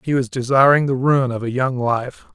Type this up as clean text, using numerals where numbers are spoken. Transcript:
He was desiring the ruin of a young life.